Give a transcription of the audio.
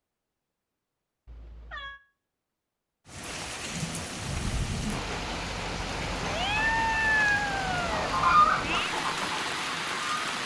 (no speech)